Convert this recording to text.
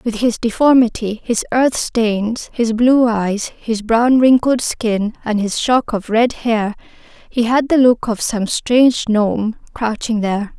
With his deformity, his earth stains, his blue eyes, his brown wrinkled skin, and his shock of red hair, he had the look of some strange gnome crouching there.